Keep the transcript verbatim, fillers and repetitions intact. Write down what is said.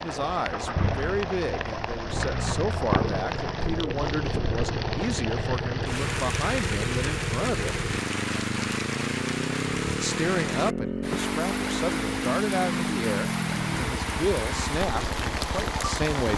His eyes were very big, and they were set so far back that Peter wondered if it wasn't easier for him to look behind him than in front of him. Staring up at him, Scrapper suddenly darted out into the air, and his bill snapped in quite the same way